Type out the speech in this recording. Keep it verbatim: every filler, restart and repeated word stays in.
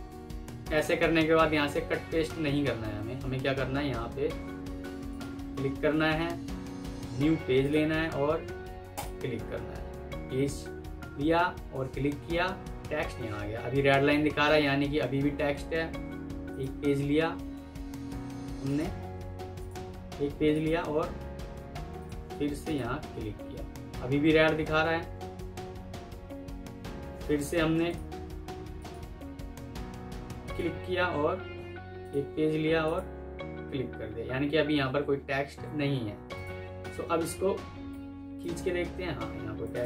ऐसे करने के बाद यहाँ से कट पेस्ट नहीं करना है हमें हमें क्या करना है, यहाँ पे क्लिक करना है, न्यू पेज लेना है और क्लिक करना है। पेज लिया और क्लिक किया, टेक्स्ट यहाँ आ गया। अभी रेड लाइन दिखा रहा है यानी कि अभी भी टेक्स्ट है। एक पेज लिया हमने, एक पेज लिया और फिर से यहाँ क्लिक किया, अभी भी रेड दिखा रहा है। फिर से हमने क्लिक किया और एक पेज लिया और क्लिक कर दिया, यानी कि अभी यहाँ पर कोई टेक्स्ट नहीं है। सो अब इसको खींच के देखते हैं। हाँ, यहाँ कोई